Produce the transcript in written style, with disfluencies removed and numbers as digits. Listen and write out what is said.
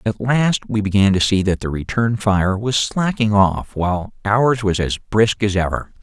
At last, we began to see that the return fire was slacking off, while ours was as brisk as ever.